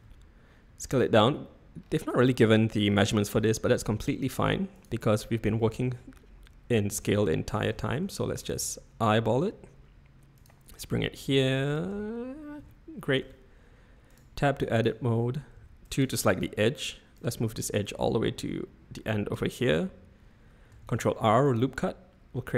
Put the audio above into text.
Scale it down. They've not really given the measurements for this, but that's completely fine because we've been working in scale the entire time. So let's just eyeball it. Let's bring it here. Great. Tab to edit mode. 2 to select the edge. Let's move this edge all the way to the end over here. Control R, loop cut. We'll create